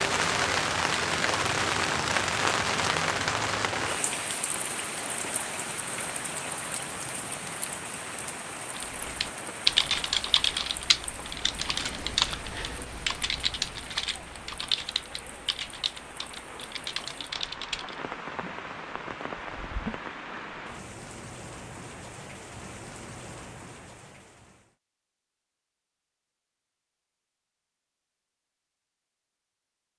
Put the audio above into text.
(no speech)